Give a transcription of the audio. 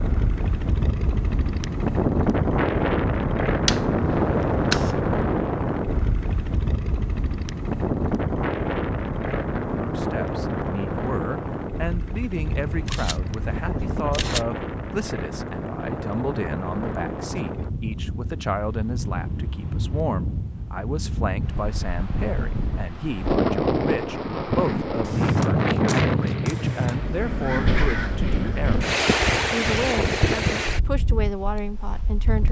Steps mean were, and leaving every crowd with a happy thought of Lycidas and I tumbled in on the back seat, each with a child in his lap to keep us warm. I was flanked by Sam Perry, and he by John Rich, both of the Mercurial age, and therefore good to do errands. She was aware that Kathy pushed away the watering pot and turned